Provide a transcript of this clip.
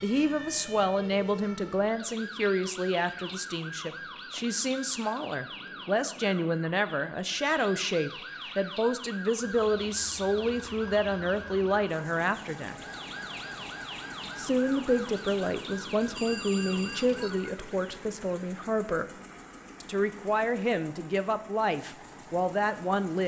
The heave of a swell enabled him to glance incuriously after the steamship. She seemed smaller, less genuine than ever, a shadow shape that boasted visibility solely through that unearthly light on her afterdeck. Soon the Big Dipper light was once more gleaming cheerfully athwart the stormy harbor. To require him to give up life while that one lived